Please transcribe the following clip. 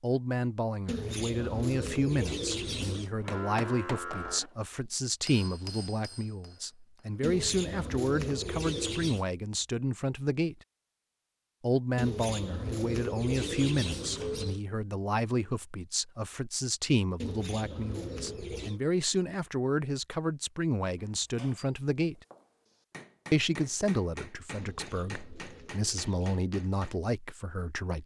Old Man Bullinger had waited only a few minutes when he heard the lively hoofbeats of Fritz's team of little black mules, and very soon afterward his covered spring wagon stood in front of the gate. Old Man Bullinger had waited only a few minutes when he heard the lively hoofbeats of Fritz's team of little black mules, and very soon afterward his covered spring wagon stood in front of the gate. She could send a letter to Fredericksburg. Mrs. Maloney did not like for her to write